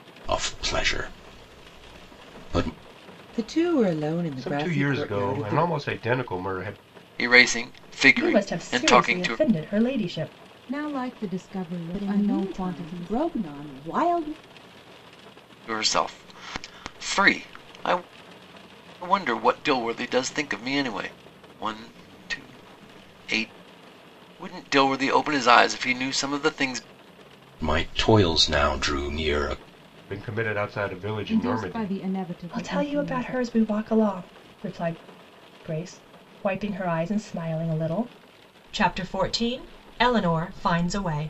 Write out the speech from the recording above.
of pleasure. But the two were alone in the grassy 2 years ago, an almost identical murder had... Erasing, figuring, and talking to offended her ladyship. Now, like the discovery of unknown quantities, broken on wild... To herself. Free. I wonder what Dilworthy does think of me anyway. 1, 2, 8. Wouldn't Dilworthy open his eyes if he knew some of the things... My toils now drew near... Been committed outside a village in Normandy. I'll tell you about her as we walk along, replied Grace, wiping her eyes and smiling a little. Chapter 14. Eleanor Finds a Way.